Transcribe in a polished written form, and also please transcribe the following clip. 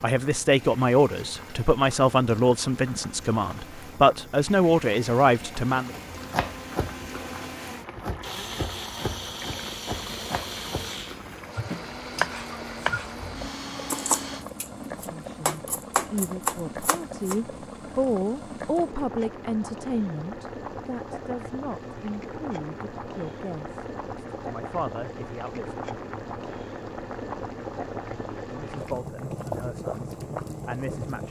I have this day got my orders to put myself under Lord St. Vincent's command, but as no order is arrived to man... either to a party or public entertainment that does not include your guests. My father, if he outlives me, Mrs. Bolton and her sons, and Mrs. Match.